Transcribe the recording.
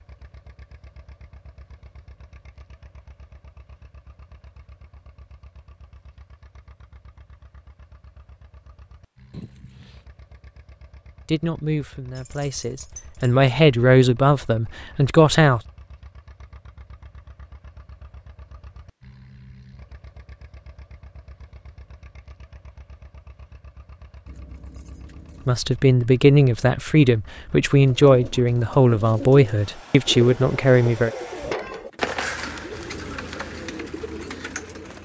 did not move from their places, and my head rose above them and got out. Must have been the beginning of that freedom which we enjoyed during the whole of our boyhood. Ivchi would not carry me very